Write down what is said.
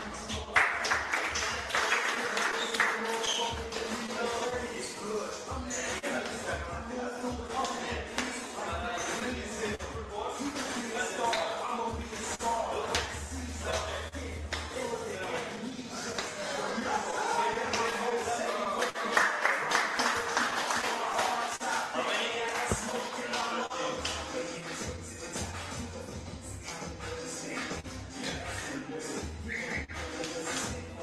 (no speech)